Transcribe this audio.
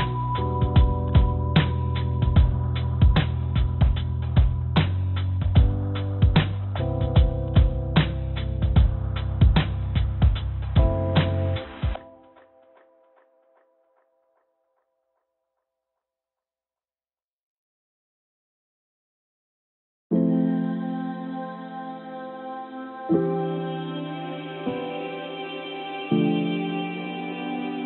(no speech)